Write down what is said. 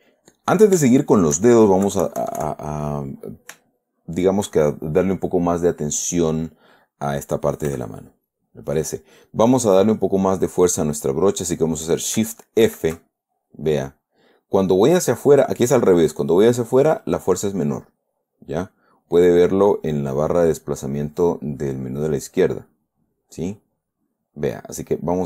Antes de seguir con los dedos, vamos digamos que a darle un poco más de atención a esta parte de la mano. ¿Me parece? Vamos a darle un poco más de fuerza a nuestra brocha, así que vamos a hacer Shift F. Vea. Cuando voy hacia afuera, aquí es al revés. Cuando voy hacia afuera, la fuerza es menor. ¿Ya? Puede verlo en la barra de desplazamiento del menú de la izquierda. ¿Sí? Vea, así que vamos